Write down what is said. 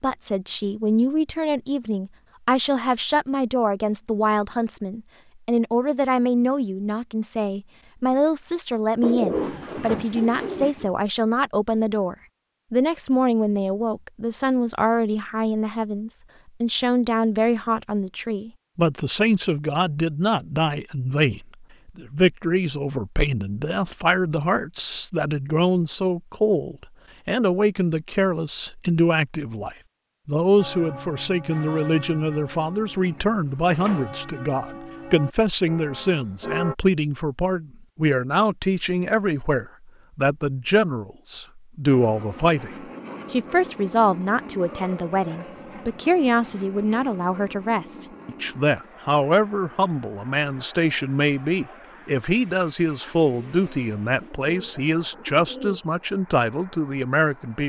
"But," said she, "when you return at evening I shall have shut my door against the wild huntsmen, and in order that I may know you, knock and say, 'My little sister, let me in;' but if you do not say so I shall not open the door." The next morning when they awoke, the sun was already high in the heavens, and shone down very hot on the tree. But the saints of God did not die in vain. Their victories over pain and death fired the hearts that had grown so cold, and awakened the careless into active life. Those who had forsaken the religion of their fathers returned by hundreds to God, confessing their sins and pleading for pardon. We are now teaching everywhere that the generals do all the fighting. She first resolved not to attend the wedding, but curiosity would not allow her to rest. That, however humble a man's station may be, if he does his full duty in that place, he is just as much entitled to the American people